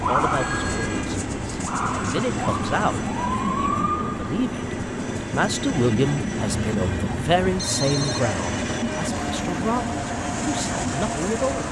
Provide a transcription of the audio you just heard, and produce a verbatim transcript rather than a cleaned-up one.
all about his coincidences. And then it comes out, you believe it, Master William has been over the very same ground as Master Robert, who said nothing at all.